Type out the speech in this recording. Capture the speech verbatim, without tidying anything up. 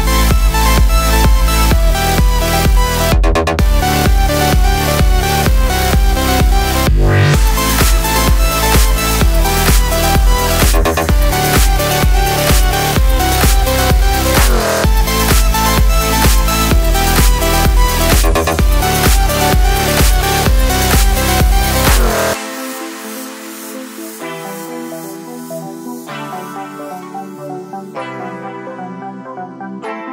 (no speech)